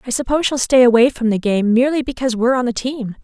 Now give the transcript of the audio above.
I suppose she'll stay away from the game merely because we're on the team.